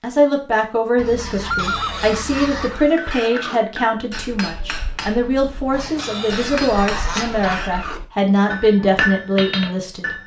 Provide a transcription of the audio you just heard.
As I look back over this history, I see that the printed page had counted too much, and the real forces of the visible arts in America had not been definitely enlisted.